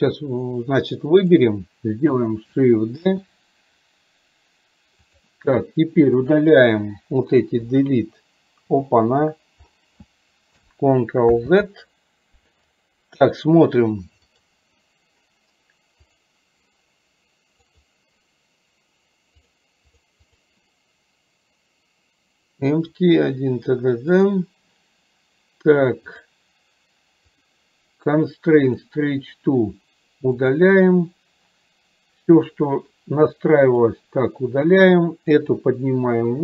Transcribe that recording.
Сейчас, значит, выберем, сделаем Shift-D. Так, теперь удаляем вот эти Delete. Опа-на. Ctrl-Z. Так, смотрим. Empty1 TDD. Так. Constraint Stretch 2 удаляем. Все, что настраивалось, так удаляем. Эту поднимаем